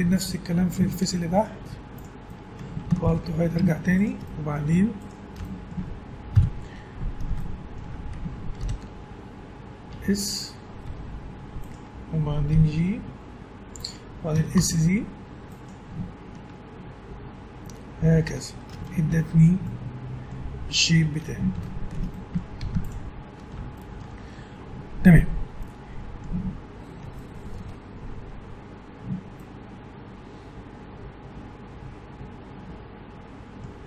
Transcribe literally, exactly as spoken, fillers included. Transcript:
نفس الكلام في الفيس اللي تحت، والت وهي ترجع تاني، وبعدين اس وبعدين جي وبعدين اس دي هكذا، ادتني الشيب بتاعي. تمام.